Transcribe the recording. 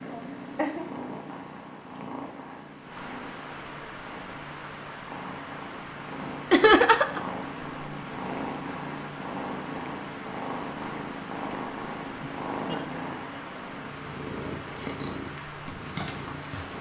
(no speech)